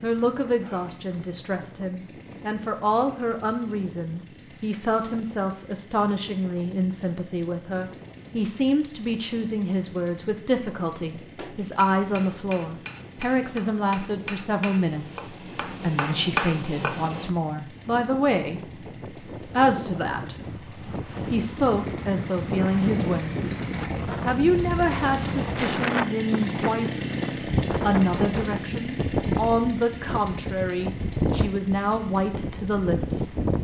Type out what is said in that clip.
Her look of exhaustion distressed him, and for all her unreason he felt himself astonishingly in sympathy with her. He seemed to be choosing his words with difficulty, his eyes on the floor. Paroxysm lasted for several minutes, and then she fainted once more. By the way, as to that, he spoke as though feeling his way, have you never had suspicions in quite another direction? On the contrary. She was now white to the lips.